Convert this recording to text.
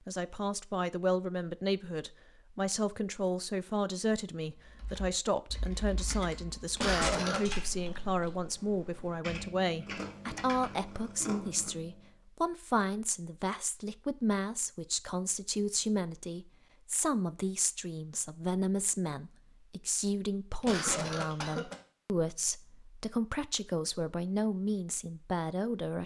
As I passed by the well-remembered neighbourhood, my self-control so far deserted me that I stopped and turned aside into the square in the hope of seeing Clara once more before I went away. At all epochs in history, one finds in the vast liquid mass which constitutes humanity some of these streams of venomous men, exuding poison around them. Afterwards, the Comprachicos were by no means in bad odour